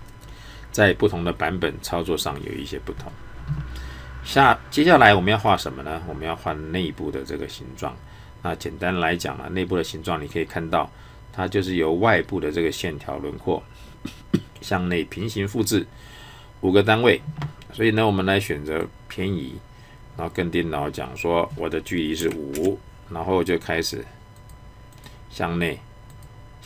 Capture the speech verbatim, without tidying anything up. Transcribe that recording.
在不同的版本操作上有一些不同。下接下来我们要画什么呢？我们要画内部的这个形状。那简单来讲啊，内部的形状你可以看到，它就是由外部的这个线条轮廓向内平行复制五个单位。所以呢，我们来选择偏移，然后跟电脑讲说我的距离是五，然后就开始向内